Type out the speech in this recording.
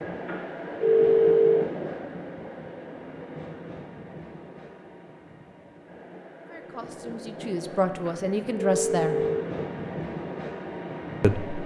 Costumes you choose brought to us, and you can dress there.